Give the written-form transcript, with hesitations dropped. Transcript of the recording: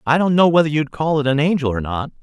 I don't know whether you'd call it an angel or not.